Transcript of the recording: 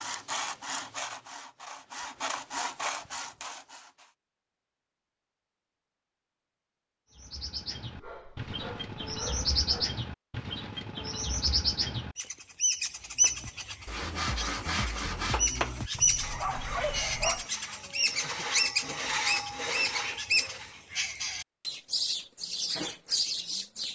(no speech)